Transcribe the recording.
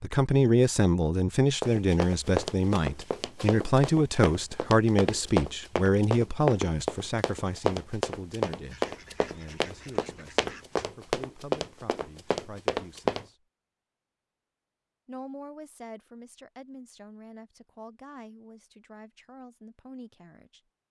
The company reassembled and finished their dinner as best they might. In reply to a toast, Hardy made a speech wherein he apologized for sacrificing the principal dinner dish, and, as he expressed it, for putting public property to private uses. No more was said, for Mr. Edmonstone ran up to call Guy, who was to drive Charles in the pony carriage.